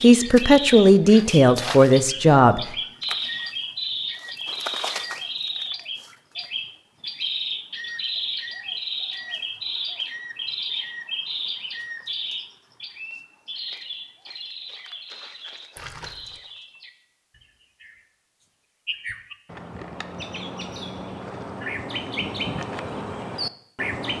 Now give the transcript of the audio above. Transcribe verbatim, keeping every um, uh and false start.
He's perpetually detailed for this job.